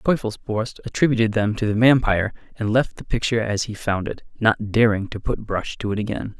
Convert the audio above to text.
Teufelsbürst attributed them to the vampire and left the picture as he found it, not daring to put brush to it again.